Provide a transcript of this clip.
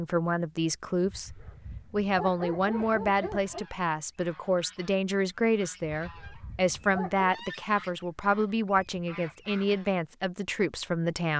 for one of these kloofs. We have only one more bad place to pass, but of course the danger is greatest there, as from that the Kaffirs will probably be watching against any advance of the troops from the town.